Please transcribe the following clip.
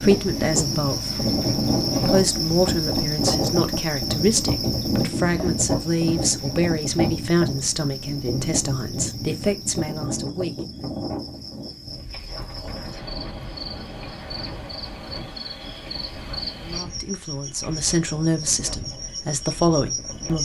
Treatment as above. Post-mortem appearance is not characteristic, but fragments of leaves or berries may be found in the stomach and intestines. The effects may last a week. Marked influence on the central nervous system, as the following.